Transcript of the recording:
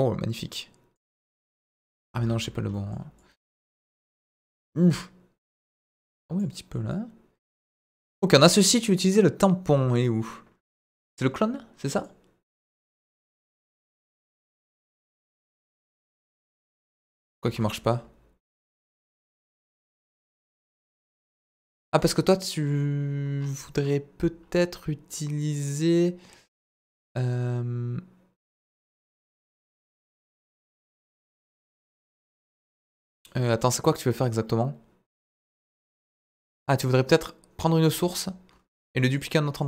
Oh, magnifique. Ah mais non, je sais pas le bon. Ouf. Ah oui, un petit peu là. Ok, on a ceci, tu utilisais le tampon. Et où? C'est le clone, c'est ça? Quoi qui marche pas? Ah, parce que toi, tu voudrais peut-être utiliser... attends, c'est quoi que tu veux faire exactement? Ah, tu voudrais peut-être prendre une source et le dupliquer à un autre endroit.